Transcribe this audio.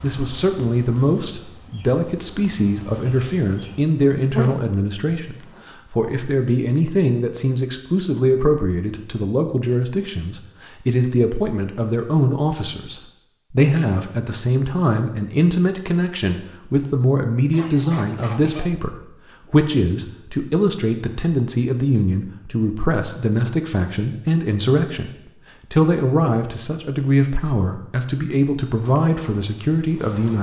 This was certainly the most delicate species of interference in their internal administration. For if there be anything that seems exclusively appropriated to the local jurisdictions, it is the appointment of their own officers. They have, at the same time, an intimate connection with the more immediate design of this paper, which is to illustrate the tendency of the Union to repress domestic faction and insurrection, till they arrive to such a degree of power as to be able to provide for the security of the United States.